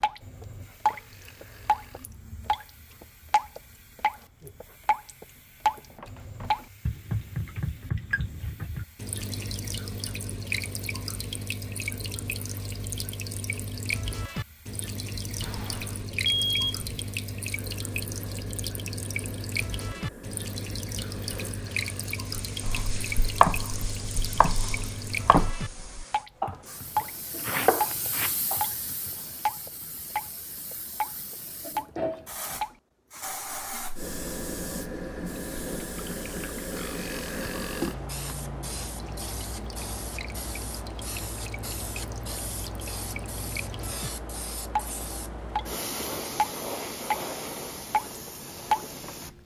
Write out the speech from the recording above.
(no speech)